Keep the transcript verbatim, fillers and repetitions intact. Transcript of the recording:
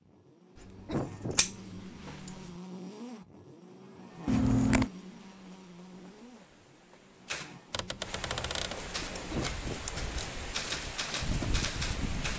(no speech)